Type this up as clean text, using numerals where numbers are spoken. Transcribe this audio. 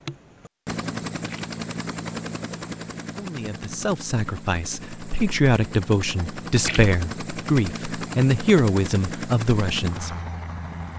Only of the self-sacrifice, patriotic devotion, despair, grief, and the heroism of the Russians.